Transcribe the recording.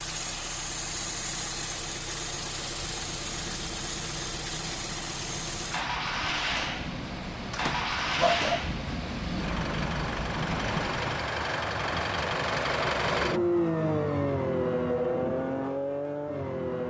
(no speech)